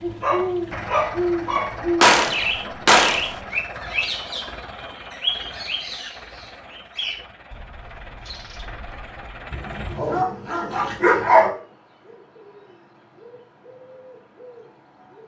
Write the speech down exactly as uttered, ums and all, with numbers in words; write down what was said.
(no speech)